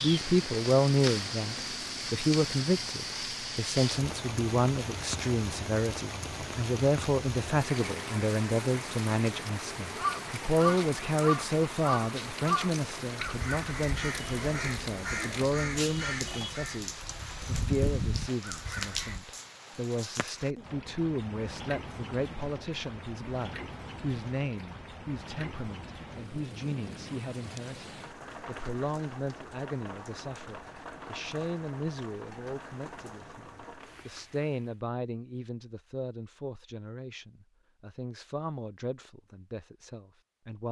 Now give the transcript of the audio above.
These people well knew that, if he were convicted, his sentence would be one of extreme severity, and were therefore indefatigable in their endeavours to manage an escape. The quarrel was carried so far that the French minister could not venture to present himself at the drawing-room of the princesses for fear of receiving some affront. There was the stately tomb where slept the great politician whose blood, whose name, whose temperament, and whose genius he had inherited. The prolonged mental agony of the sufferer, the shame and misery of all connected with him, the stain abiding even to the 3rd and 4th generation, are things far more dreadful than death itself, and